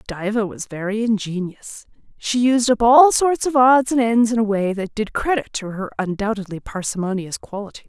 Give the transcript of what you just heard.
Diva was very ingenious. She used up all sorts of odds and ends in a way that did credit to her undoubtedly parsimonious quality.